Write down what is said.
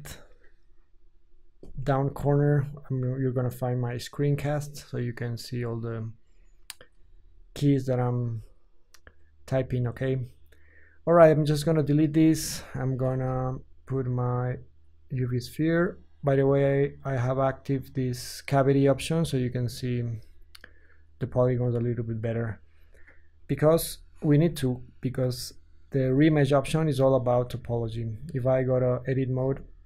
down corner, you're going to find my screencast, so you can see all the keys that I'm typing. Okay, all right, I'm just going to delete this. I'm going to put my UV sphere. By the way, I have active this cavity option, so you can see the polygons a little bit better, because we need to, because the remesh option is all about topology. If I go to edit mode,